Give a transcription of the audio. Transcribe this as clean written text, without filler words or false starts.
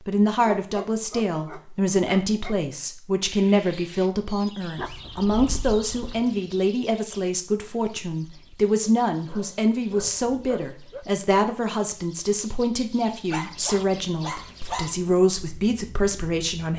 But in the heart of Douglasdale, there is an empty place which can never be filled upon earth. Amongst those who envied Lady Eversleigh's good fortune, there was none whose envy was so bitter as that of her husband's disappointed nephew, Sir Reginald. As he rose with beads of perspiration on